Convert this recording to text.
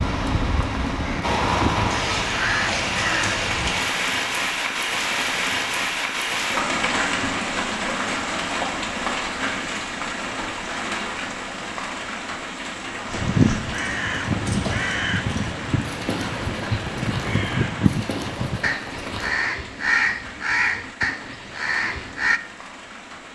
(no speech)